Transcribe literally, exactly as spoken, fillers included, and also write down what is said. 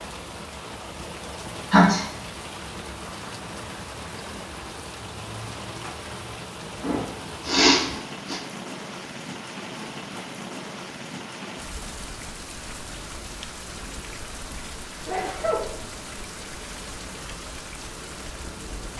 Touch.